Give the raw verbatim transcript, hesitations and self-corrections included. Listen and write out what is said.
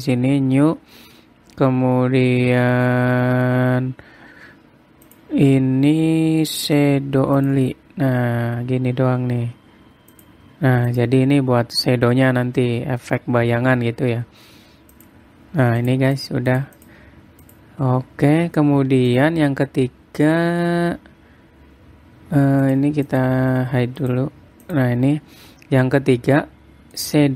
sini new, kemudian ini shadow only. Nah, gini doang nih. Nah, jadi ini buat shadownya nanti efek bayangan gitu ya. Nah, ini guys udah. Oke, kemudian yang ketiga uh, ini kita hide dulu. Nah, ini yang ketiga shadow